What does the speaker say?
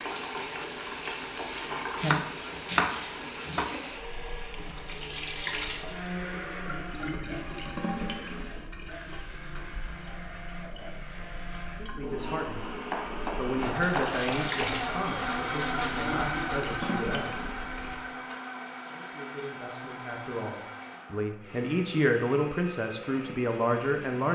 Deeply disheartened. But when he heard that Dionysia had promised that this was the last present she would ask, it might be a good investment after all. And each year the little princess grew to be a larger and larger